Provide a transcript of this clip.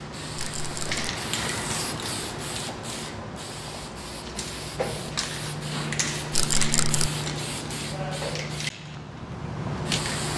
(no speech)